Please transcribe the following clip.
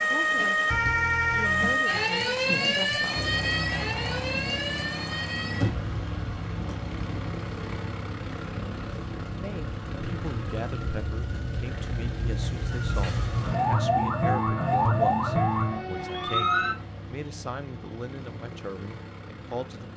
People who gathered Pepper came to meet me as soon as they saw me, asked me in Arabic who I was, whence I came, made a sign with the linen of my turban, and called to the